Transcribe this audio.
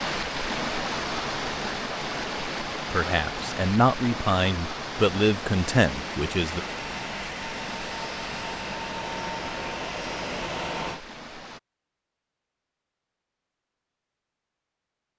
perhaps, and not repine, but live content, which is the